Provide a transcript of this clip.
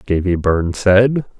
Gavy Byrne said.